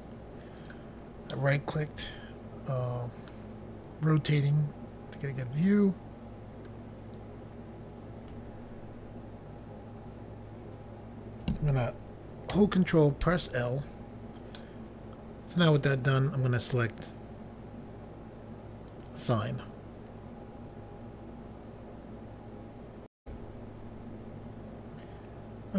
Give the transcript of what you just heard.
I right-clicked, rotating to get a good view. I'm gonna hold Control, press L. So now with that done, I'm gonna select Sign.